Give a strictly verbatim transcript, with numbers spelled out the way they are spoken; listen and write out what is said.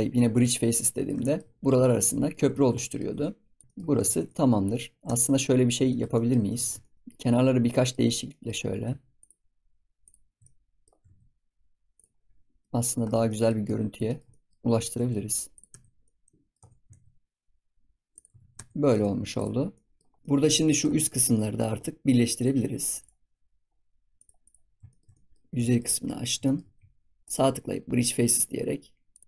Yine bridge face istediğimde buralar arasında köprü oluşturuyordu. Burası tamamdır. Aslında şöyle bir şey yapabilir miyiz? Kenarları birkaç değişiklikle şöyle. Aslında daha güzel bir görüntüye ulaştırabiliriz. Böyle olmuş oldu. Burada şimdi şu üst kısımları da artık birleştirebiliriz. Yüzey kısmını açtım. Sağ tıklayıp Bridge Faces diyerek